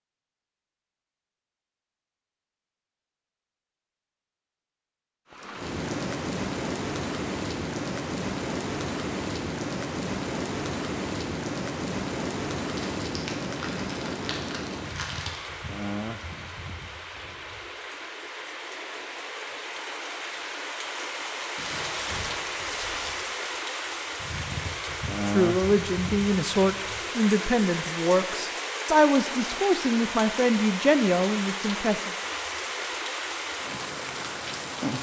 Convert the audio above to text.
Mm. True Mm. religion being a sort independent of works. As I was discoursing with my friend Eugenio in this impressive